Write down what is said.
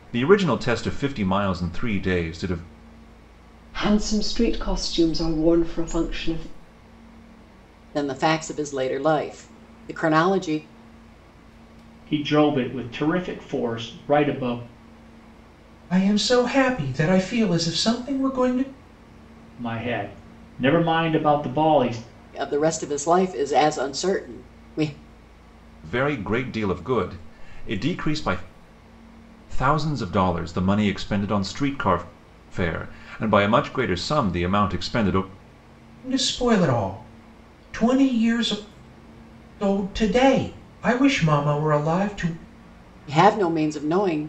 The original test of 50 miles in 3 days did have... Handsome street costumes are worn for a function of... Then the facts of his later life. The chronology. He drove it with terrific force right above. I am so happy that I feel as if something were going to... my head. Never mind about the ball he's... Of the rest of his life is as uncertain. Very great deal of good. It decreased by thousands of dollars the money expended on streetcar fare, and by a much greater sum the amount expended... To spoil it all. 20 years old today. I wish Mama were alive to... We have no means of knowing